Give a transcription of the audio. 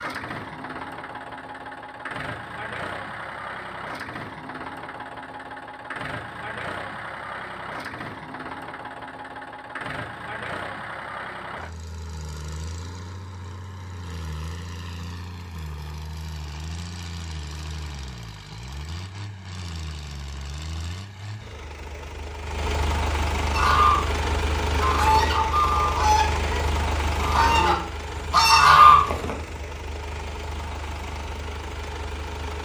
(no speech)